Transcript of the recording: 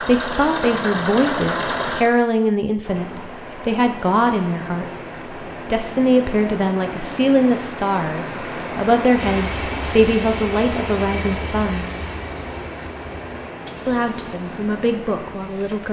They thought they heard voices caroling in the infinite. They had God in their hearts. Destiny appeared to them like a ceiling of stars. Above their heads, they beheld the light of a rising sun. Loud to them from a big book while the little girl